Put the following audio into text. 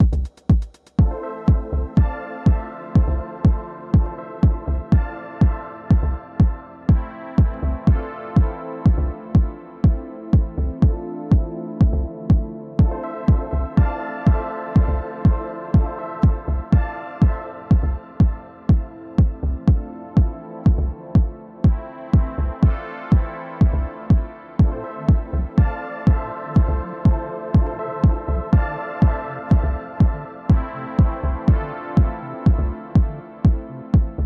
(no speech)